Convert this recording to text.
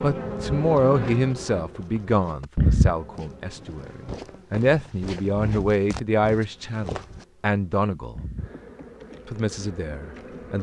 But tomorrow he himself would be gone from the Salcombe estuary, and Ethne would be on her way to the Irish Channel and Donegal with Mrs. Adair